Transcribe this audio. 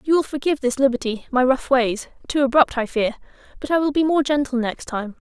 You will forgive this liberty, my rough ways, too abrupt I fear, but I will be more gentle next time.